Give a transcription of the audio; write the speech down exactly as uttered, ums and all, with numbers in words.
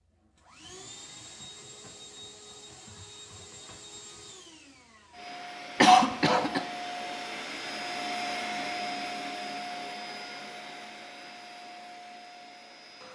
(no speech)